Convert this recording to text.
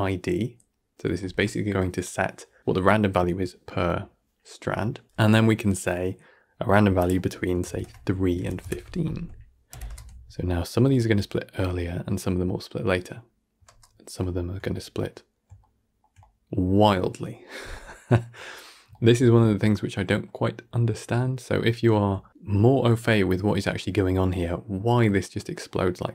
ID. So this is basically going to set what the random value is per strand. And then we can say a random value between, say, 3 and 15. So now some of these are going to split earlier and some of them will split later. And some of them are going to split wildly. This is one of the things which I don't quite understand. So if you are more au fait with what is actually going on here, why this just explodes like